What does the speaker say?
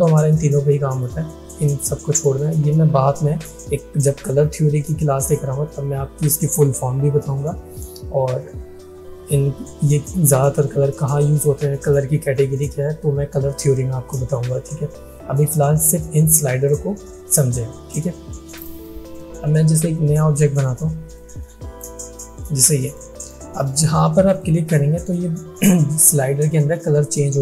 तो हमारा इन तीनों पे ही काम होता है, इन सबको छोड़ना है। ये मैं बाद में एक जब कलर थ्योरी की क्लास लेकर आऊँगा तब मैं आपको इसकी फुल फॉर्म भी बताऊँगा, और ये ज़्यादातर कलर कहाँ यूज़ होते हैं, कलर की कैटेगरी क्या है, तो मैं कलर थ्योरी में आपको बताऊँगा। ठीक है, अभी फ़िलहाल सिर्फ इन स्लाइडर को समझें। ठीक है, अब मैं जैसे एक नया ऑब्जेक्ट बनाता हूँ, जैसे ये, अब जहाँ पर आप क्लिक करेंगे तो ये स्लाइडर के अंदर कलर चेंज